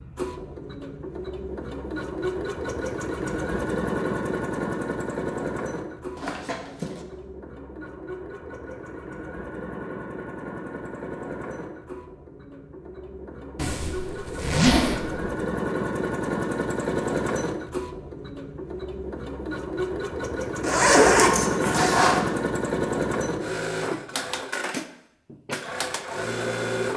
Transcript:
(no speech)